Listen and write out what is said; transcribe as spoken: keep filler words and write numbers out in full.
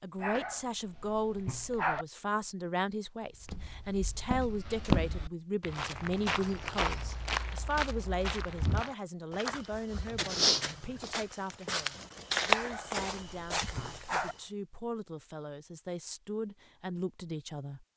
A great sash of gold and silver was fastened around his waist, and his tail was decorated with ribbons of many brilliant colours. His father was lazy, but his mother hasn't a lazy bone in her body, and Peter takes after her. Very sad and downcast were the two poor little fellows as they stood and looked at each other.